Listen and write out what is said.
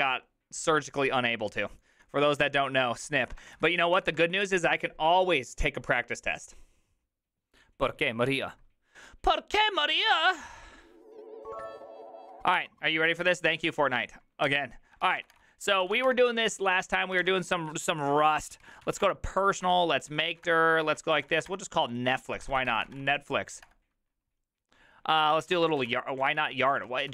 got surgically unable to. For those that don't know, snip. But you know what? The good news is I can always take a practice test. ¿Por qué, Maria? ¿Por qué, Maria? All right, are you ready for this? Thank you, Fortnite. Again. All right, so we were doing this last time. We were doing some Rust. Let's go to personal. Let's make der. Let's go like this. We'll just call it Netflix. Why not? Netflix. Let's do a little yard. Why not yard?